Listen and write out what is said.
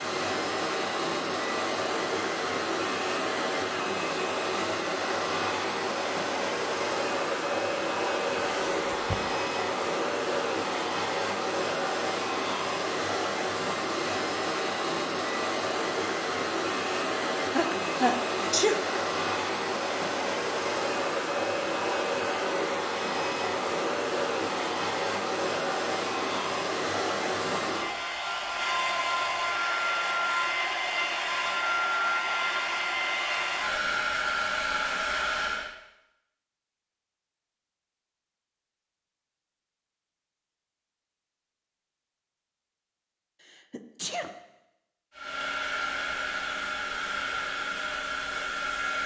Chew!